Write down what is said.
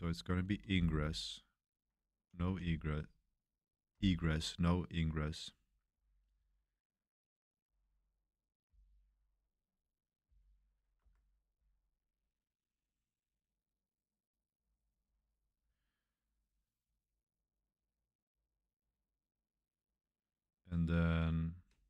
So it's going to be ingress, no egress, egress, no ingress. And then